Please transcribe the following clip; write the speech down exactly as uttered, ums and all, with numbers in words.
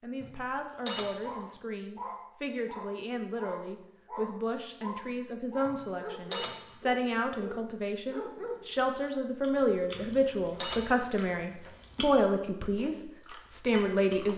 and these paths are bordered and screened, figuratively and literally, with bush and trees of his own selection, setting out in cultivation shelters of the familiar, the habitual, the customary. "Spoil, if you please," stammered Lady Isabel.